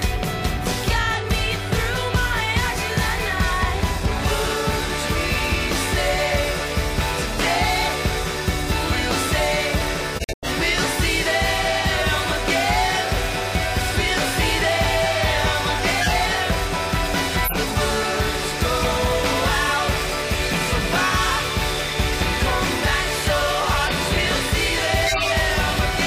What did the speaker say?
(no speech)